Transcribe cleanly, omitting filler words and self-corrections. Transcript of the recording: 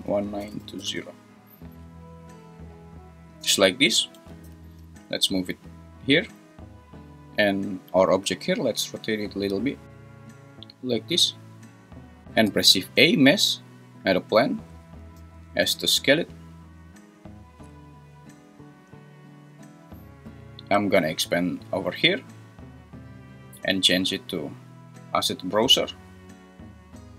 1920. Just like this. Let's move it here, and our object here, let's rotate it a little bit like this, and press Shift A, mesh, add a plan, as to scale it. I'm gonna expand over here and change it to asset browser.